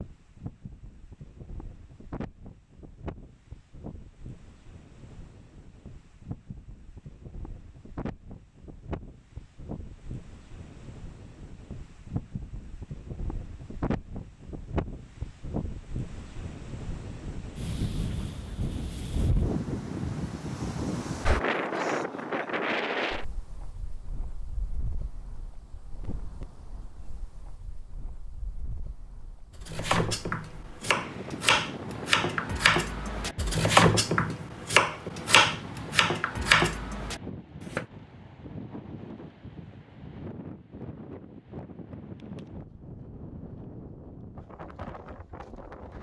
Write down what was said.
(no speech)